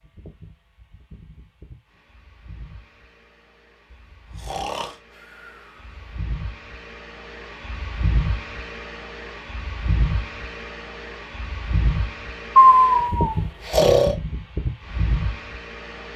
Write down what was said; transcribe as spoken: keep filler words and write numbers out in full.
(no speech)